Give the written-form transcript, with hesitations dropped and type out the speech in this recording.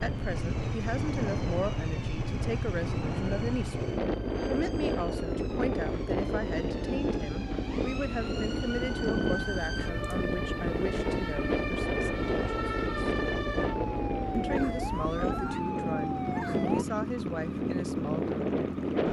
At present, he hasn't enough moral energy to take a resolution of any sort. Permit me also to point out that if I had detained him, we would have been committed to a course of action on which I wish to know the precise intentions first. Entering the smaller of the two drawing rooms, he saw his wife in a small room.